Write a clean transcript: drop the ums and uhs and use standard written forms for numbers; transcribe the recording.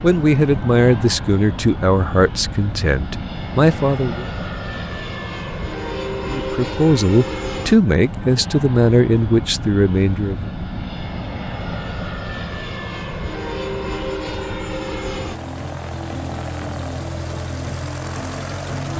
When we had admired the schooner to our heart's content, my father made a proposal to make as to the manner in which the remainder of the